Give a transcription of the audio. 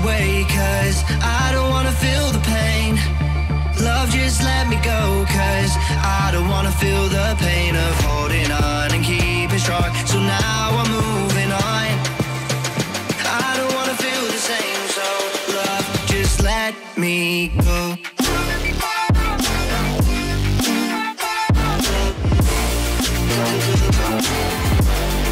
away, 'cause I don't wanna feel the pain. Love, just let me go, 'cause I don't wanna feel the pain of holding on and keeping strong. So now I'm moving on. I don't wanna feel the same, so love, just let me go.